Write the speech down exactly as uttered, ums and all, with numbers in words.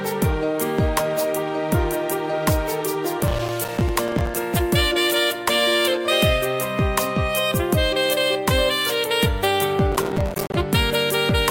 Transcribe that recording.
(no speech)